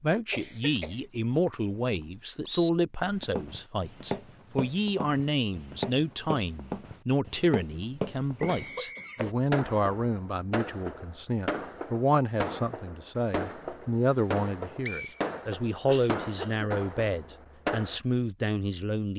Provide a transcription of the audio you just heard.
Vouch it ye, immortal waves, that's all Lepanto's fight. For ye are names no time nor tyranny can blight. We went into our room by mutual consent, for one had something to say, and the other wanted to hear it. As we hollowed his narrow bed, and smoothed down his lonely